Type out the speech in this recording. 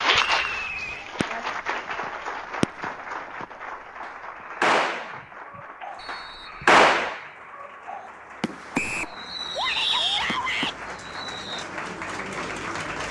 (no speech)